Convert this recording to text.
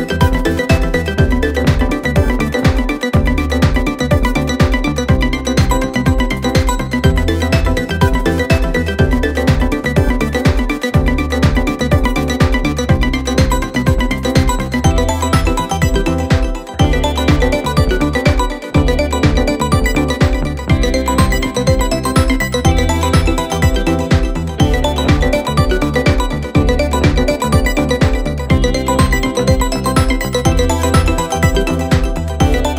(no speech)